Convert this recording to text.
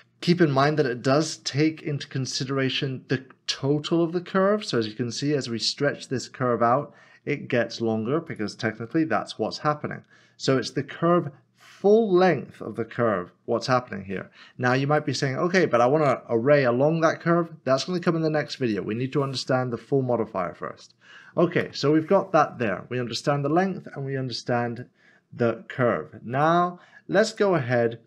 Keep in mind that it does take into consideration the total of the curve. So as you can see, as we stretch this curve out, it gets longer because technically that's what's happening. So it's the curve, full length of the curve, what's happening here. Now you might be saying, okay, but I want to array along that curve. That's going to come in the next video. We need to understand the full modifier first. Okay, so we've got that there. We understand the length and we understand the curve. Now let's go ahead